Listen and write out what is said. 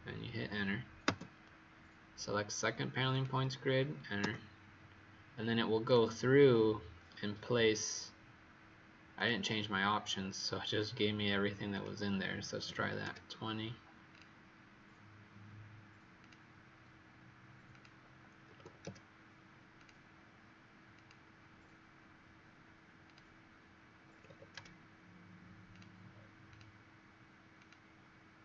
and you hit enter. Select second paneling points grid, enter, and then it will go through and place. I didn't change my options, so it just gave me everything that was in there. So let's try that. 20.